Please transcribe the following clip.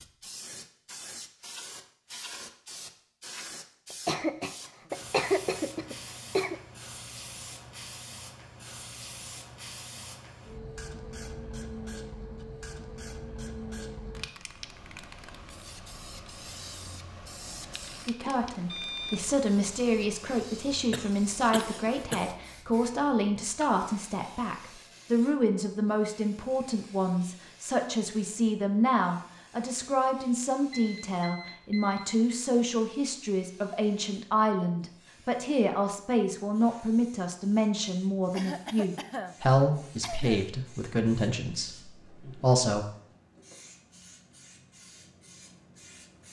The curtain. The sudden mysterious croak that issued from inside the great head caused Arlene to start and step back. The ruins of the most important ones, such as we see them now, are described in some detail in my 2 social histories of ancient Ireland, but here our space will not permit us to mention more than a few. Hell is paved with good intentions. Also,